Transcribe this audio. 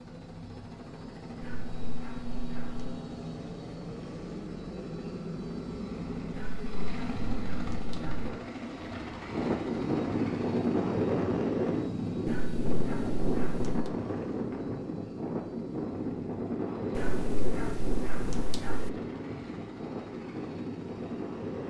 (no speech)